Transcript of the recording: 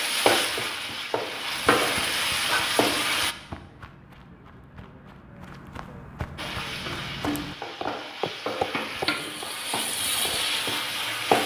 (no speech)